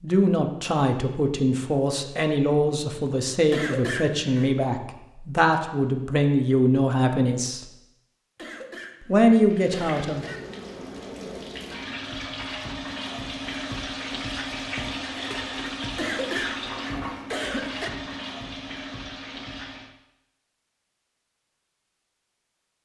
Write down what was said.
Do not try to put in force any laws for the sake of fetching me back. That would bring you no happiness. When you get out of